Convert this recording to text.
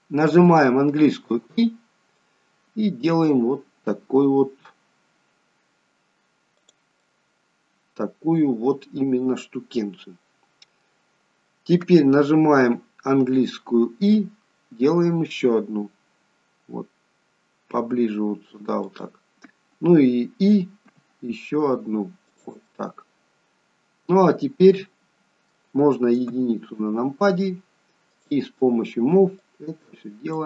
Нажимаем английскую «и» и делаем вот такую вот именно штукенцию. Теперь нажимаем английскую «и», делаем еще одну. Вот поближе вот сюда вот так. Ну и еще одну. Вот так. Ну а теперь можно единицу на нампаде и с помощью Move это все дело